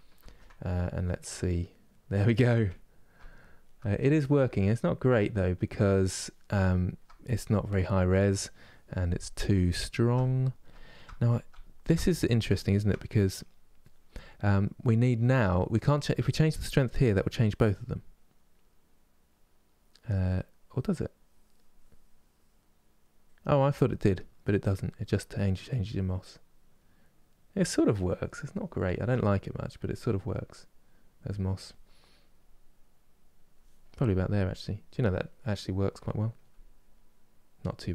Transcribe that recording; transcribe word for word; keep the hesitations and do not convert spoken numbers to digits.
Uh, and let's see. There we go. Uh, it is working. It's not great though, because um, it's not very high res and it's too strong. Now this is interesting, isn't it? Because um, we need now, we can't, if we change the strength here, that will change both of them. Uh, or does it? Oh, I thought it did, but it doesn't. It just changes, changes your moss. It sort of works. It's not great. I don't like it much, but it sort of works. There's moss. Probably about there, actually. Do you know that actually works quite well? Not too